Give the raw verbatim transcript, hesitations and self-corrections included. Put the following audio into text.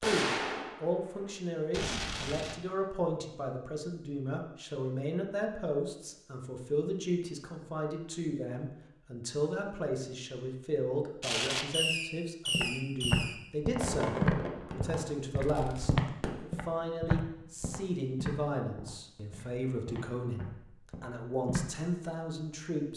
All functionaries elected or appointed by the present Duma shall remain at their posts and fulfill the duties confided to them until their places shall be filled by representatives of the new Duma. They did so, protesting to the last, but finally ceding to violence in favour of Dukhonin, and at once ten thousand troops